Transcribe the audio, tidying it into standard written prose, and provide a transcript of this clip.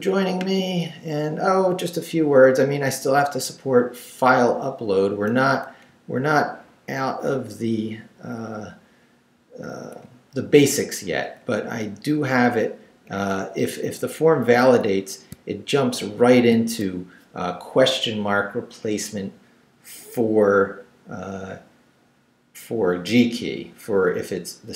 joining me, and just a few words. I mean, I still have to support file upload. We're not out of the basics yet, but I do have it. If the form validates, it jumps right into question mark replacement for G key, for if it's the